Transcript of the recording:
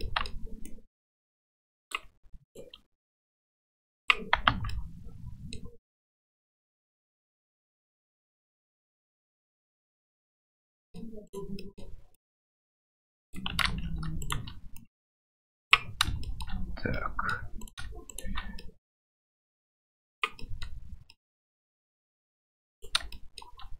Так.